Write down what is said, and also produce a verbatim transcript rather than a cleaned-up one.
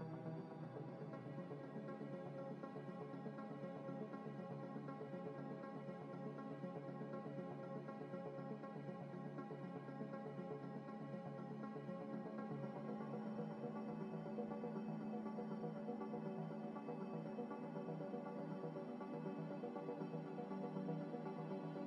(no speech)